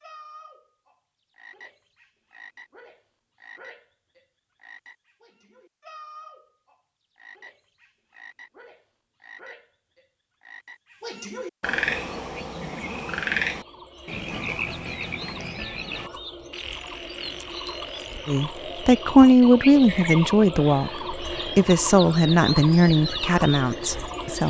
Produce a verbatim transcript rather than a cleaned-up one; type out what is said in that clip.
Wait, do you that Corny would really have enjoyed the walk if his soul had not been yearning for catamounts. So